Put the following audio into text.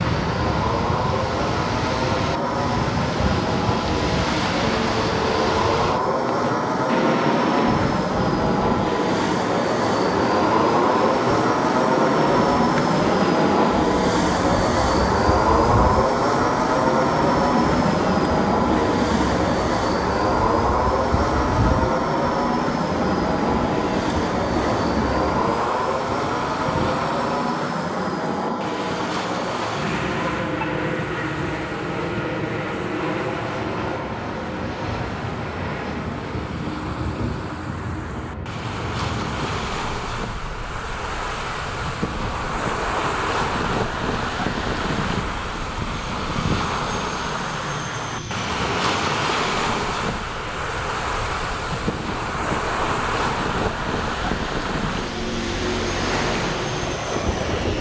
(no speech)